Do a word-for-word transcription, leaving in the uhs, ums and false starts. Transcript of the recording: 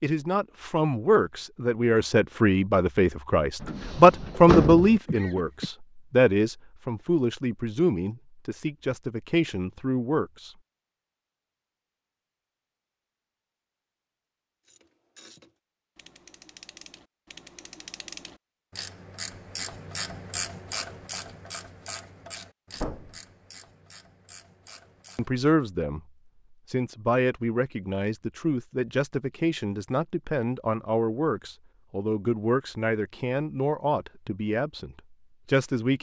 It is not from works that we are set free by the faith of Christ, but from the belief in works, that is, from foolishly presuming to seek justification through works. And preserves them, since by it we recognize the truth that justification does not depend on our works, although good works neither can nor ought to be absent. Just as we